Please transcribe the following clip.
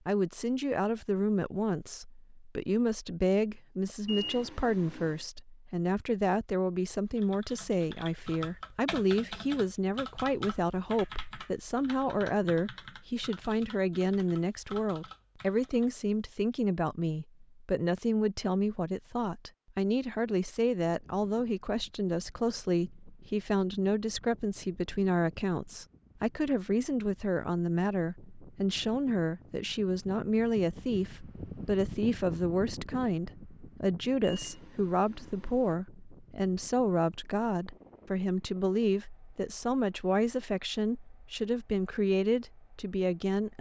I would send you out of the room at once, but you must beg Mrs. Mitchell's pardon first, and after that there will be something more to say, I fear." I believe he was never quite without a hope that somehow or other he should find her again in the next world. Everything seemed thinking about me, but nothing would tell me what it thought. I need hardly say that, although he questioned us closely, he found no discrepancy between our accounts. I could have reasoned with her on the matter, and shown her that she was not merely a thief, but a thief of the worst kind, a Judas who robbed the poor, and so robbed God, for him to believe that so much wise affection should have been created to be again